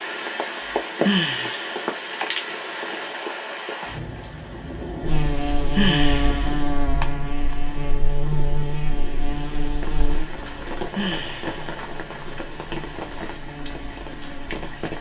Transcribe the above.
(no speech)